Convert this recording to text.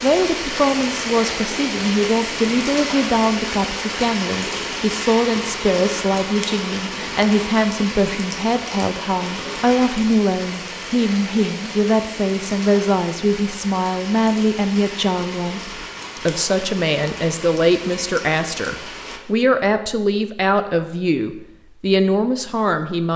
While the performance was proceeding, he walked deliberately down the capitol gangway, his sword and spear slightly jingling, and his handsome Persian's head held high. I love him alone, him, with that face and those eyes, with his smile, manly and yet childlike. Of such a man as the late Mr. Astor, we are apt to leave out of view the enormous harm he